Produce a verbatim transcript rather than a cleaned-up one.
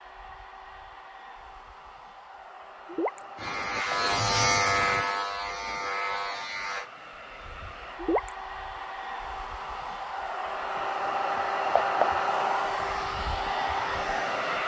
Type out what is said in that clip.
(no speech)